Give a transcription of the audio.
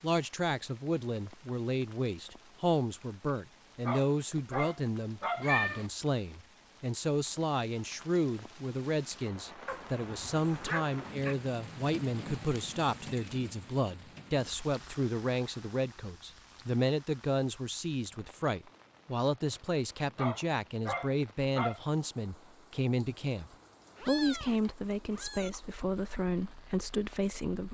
Large tracts of wood land were laid waste, homes were burnt, and those who dwelt in them robbed and slain. And so sly and shrewd were the red skins that it was some time ere the white men could put a stop to their deeds of blood. Death swept through the ranks of the red coats. The men at the guns were seized with fright. While at this place Cap tain Jack and his brave band of hunts men came in to camp. All these came to the va cant space be fore the throne, and stood fac ing the